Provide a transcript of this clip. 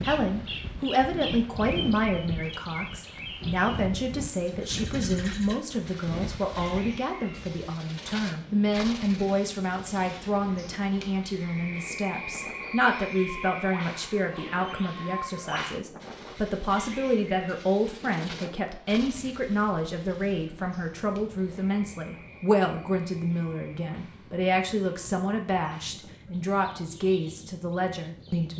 Helen, who evidently quite admired Mary Cox, now ventured to say that she presumed most of the girls were already gathered for the autumn term. The men and boys from outside thronged the tiny anteroom and the steps. Not that Ruth felt very much fear of the outcome of the exercises, but the possibility that her old friend had kept any secret knowledge of the raid from her troubled Ruth immensely. "Well," grunted the miller again, but he actually looked somewhat abashed and dropped his gaze to the ledger.